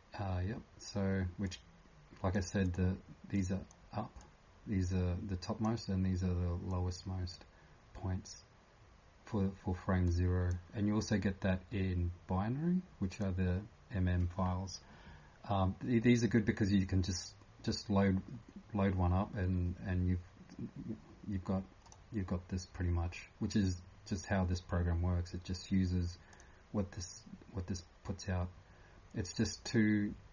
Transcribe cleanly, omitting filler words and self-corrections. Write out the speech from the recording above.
Yep, so which, like I said, these are up, these are the topmost, and these are the lowest most points for frame 0. And you also get that in binary, which are the files. These are good because you can just load one up, and you've got this pretty much, which is just how this program works. It just uses what this puts out. It's just two